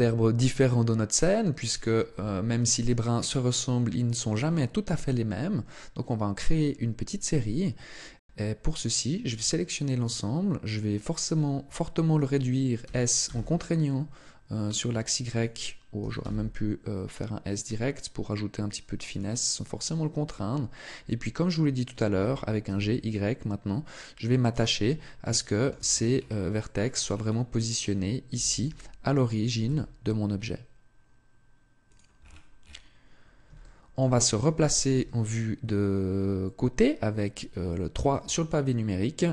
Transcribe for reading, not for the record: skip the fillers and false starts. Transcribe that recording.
arbres différents dans notre scène, puisque même si les brins se ressemblent, ils ne sont jamais tout à fait les mêmes. Donc on va en créer une petite série. Et pour ceci, je vais sélectionner l'ensemble, je vais fortement le réduire S en contraignant sur l'axe Y, ou j'aurais même pu faire un S direct pour ajouter un petit peu de finesse sans forcément le contraindre. Et puis comme je vous l'ai dit tout à l'heure, avec un GY maintenant, je vais m'attacher à ce que ces vertex soient vraiment positionnés ici, à l'origine de mon objet. On va se replacer en vue de côté avec le 3 sur le pavé numérique